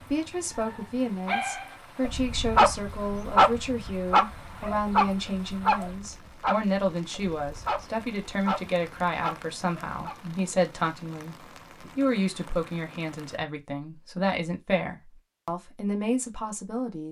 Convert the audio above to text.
Beatrice spoke with vehemence. Her cheeks showed a circle of richer hue around the unchanging lens. More nettled than she was, Steffi determined to get a cry out of her somehow, and he said tauntingly, "You are used to poking your hands into everything, so that isn't fair." In the maze of possibilities,